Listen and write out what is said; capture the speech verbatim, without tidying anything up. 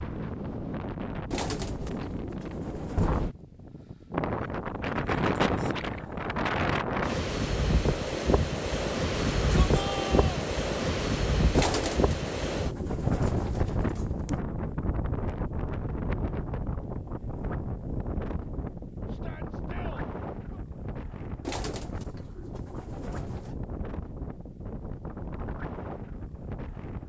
(no speech)